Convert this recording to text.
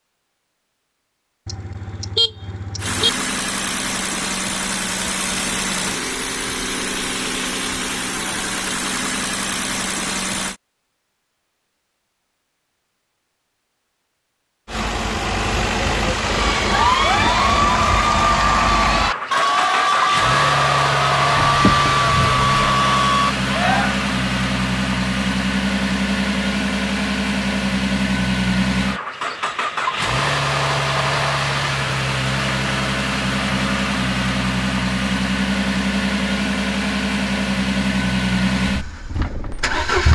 (no speech)